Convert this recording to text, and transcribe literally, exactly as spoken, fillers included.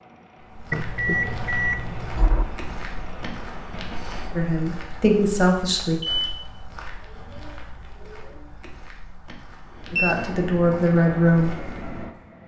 For him, thinking selfishly, got to the door of the red room.